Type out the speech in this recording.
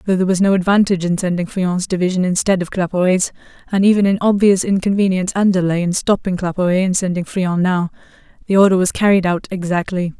though there was no advantage in sending Friant's division instead of Claparède's, and even an obvious inconvenience and delay in stopping Claparède and sending Friant now. The order was carried out exactly.